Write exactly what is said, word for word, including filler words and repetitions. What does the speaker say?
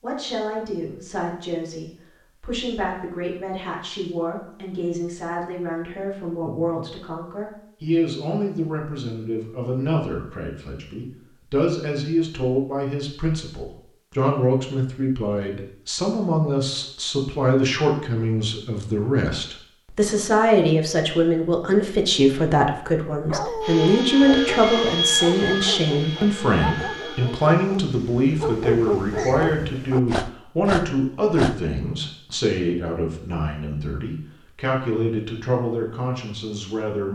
"What shall I do?" sighed Josie, pushing back the great red hat she wore and gazing sadly round her for more worlds to conquer. "He is only the representative of another," cried Fledgeby. "Does as he is told by his principal." John Rokesmith replied, "Some among us supply the shortcomings of the rest. The society of such women will unfit you for that of good ones, and lead you into trouble and sin and shame." And Frank, inclining to the belief that they were required to do one or two other things, say eight out of nine and thirty, calculated to trouble their consciences rather